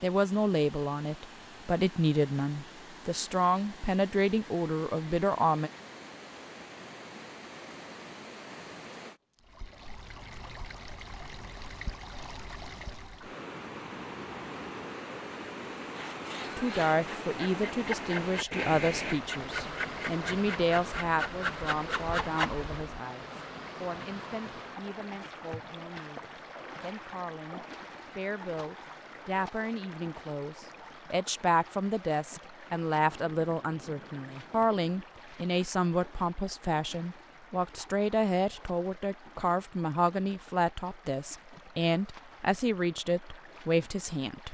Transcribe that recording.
There was no label on it, but it needed none. The strong, penetrating odor of bitter almond too dark for either to distinguish the other's features, and Jimmie Dale's hat was drawn far down over his eyes. For an instant, neither man spoke nor moved. Then Carling, spare-built, dapper in evening clothes, edged back from the desk and laughed a little uncertainly. Carling, in a somewhat pompous fashion, walked straight ahead toward the carved mahogany flat-top desk, and, as he reached it, waved his hand.